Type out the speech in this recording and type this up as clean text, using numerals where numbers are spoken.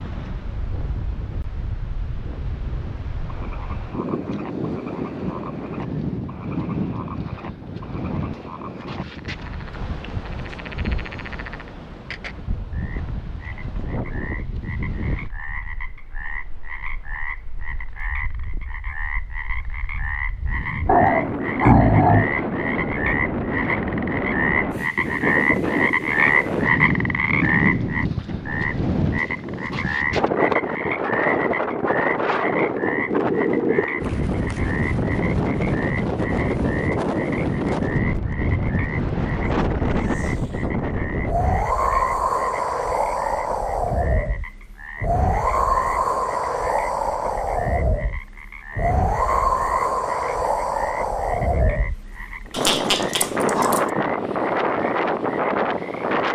(no speech)